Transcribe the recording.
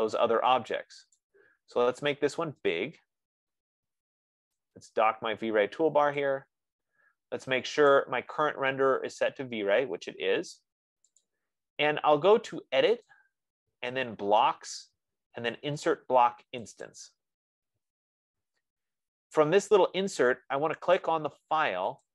those other objects. So let's make this one big. Let's dock my V-Ray toolbar here. Let's make sure my current renderer is set to V-Ray, which it is. And I'll go to Edit, and then Blocks, and then Insert Block Instance. From this little insert, I want to click on the file